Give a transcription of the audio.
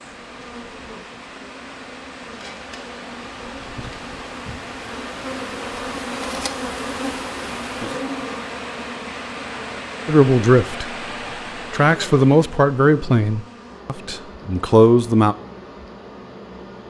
Considerable drift. Tracks for the most part very plain. And close the mount.